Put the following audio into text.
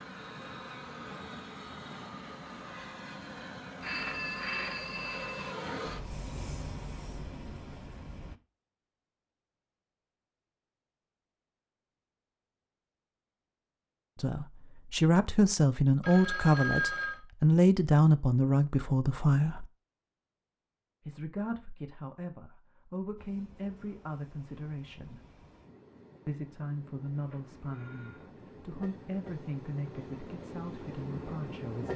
She wrapped herself in an old coverlet and laid down upon the rug before the fire. His regard for Kit, however, overcame every other consideration. Busy time for the noble spy to hunt everything connected with Kit's outfit and departure was